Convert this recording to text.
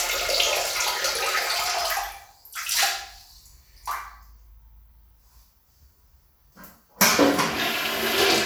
(no speech)